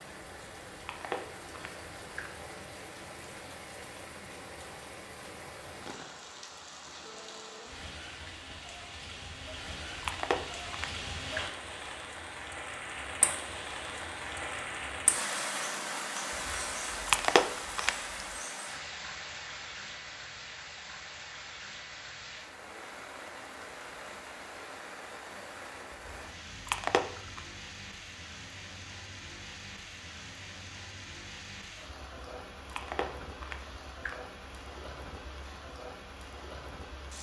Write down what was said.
(no speech)